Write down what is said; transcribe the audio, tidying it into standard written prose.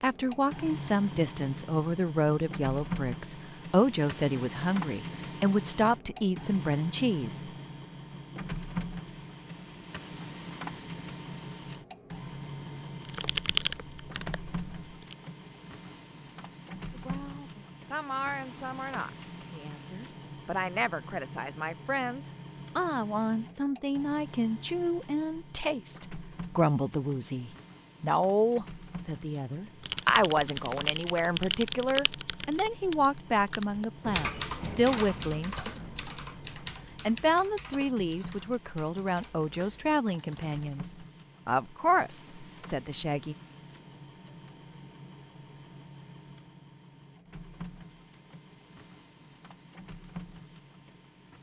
After walking some distance over the road of yellow bricks, Ojo said he was hungry and would stop to eat some bread and cheese. Well, some are and some are not, he answered. But I never criticize my friends. I want something I can chew and taste, grumbled the Woozy. No, said the other. I wasn't going anywhere in particular. And then he walked back among the plants, still whistling, and found the 3 leaves which were curled around Ojo's traveling companions. Of course, said the Shaggy.